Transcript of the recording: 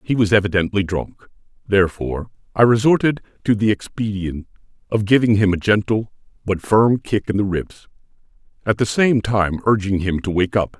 He was evidently drunk. Therefore, I resorted to the expedient of giving him a gentle but firm kick in the ribs, at the same time urging him to wake up.